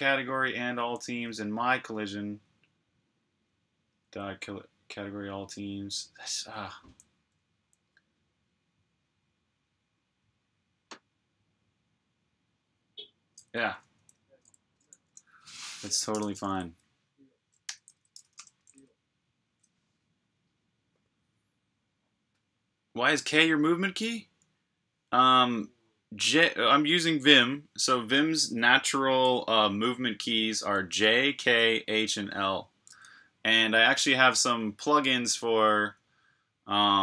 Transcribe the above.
category and all teams, and my collision category all teams. That's, yeah, it's totally fine. Why is K your movement key? I'm using Vim, so Vim's natural movement keys are J, K, H, and L. And I actually have some plugins for